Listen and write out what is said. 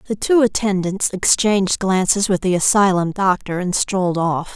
The two attendants exchanged glances with the asylum doctor and strolled off.